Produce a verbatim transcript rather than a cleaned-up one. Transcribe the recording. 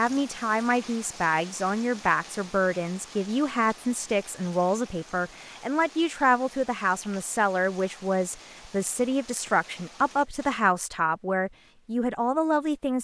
Have me tie my piece bags on your backs or burdens, give you hats and sticks and rolls of paper, and let you travel through the house from the cellar, which was the city of destruction, up up to the housetop, where you had all the lovely things